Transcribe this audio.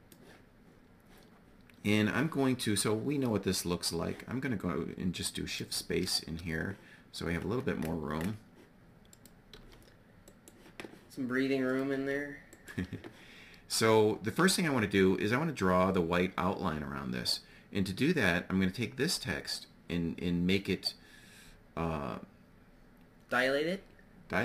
And I'm going to, so we know what this looks like. I'm going to go and just do shift space in here so we have a little bit more room. Some breathing room in there. So the first thing I want to do is I want to draw the white outline around this. And to do that, I'm going to take this text and make it... dilate it?